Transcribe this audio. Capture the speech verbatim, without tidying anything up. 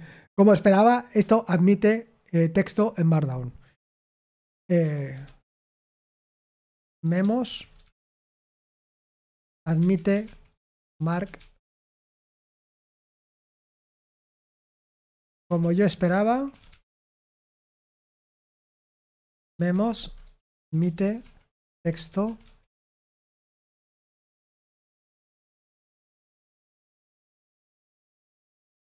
Como esperaba, esto admite eh, texto en Markdown. Eh, memos admite mark. Como yo esperaba, memos admite texto